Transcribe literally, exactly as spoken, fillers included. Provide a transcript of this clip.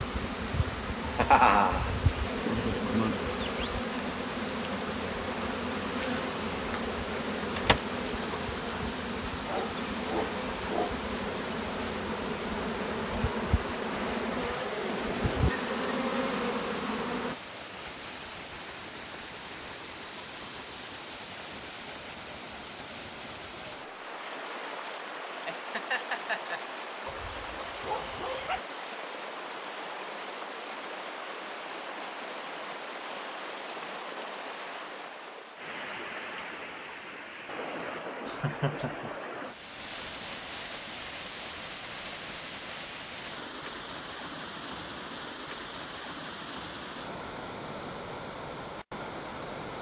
Come on.